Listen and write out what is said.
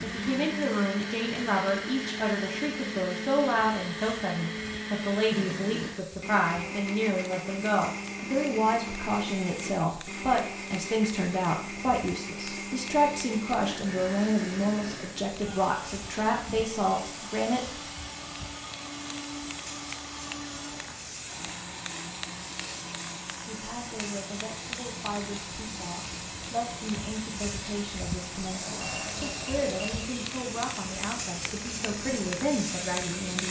As he came into the room, Jane and Robert each uttered a shriek of joy so loud and so sudden that the ladies leaped with surprise and nearly let them go. A very wise precaution in itself, but, as things turned out, quite useless. This track seemed crushed under a rain of enormous objective rocks of trap, basalt, granite, over the vegetable fibrous seesaw left in the ancient vegetation of this peninsula. So queer that anything so rough on the outside could be so pretty within, said Raggedy Andy.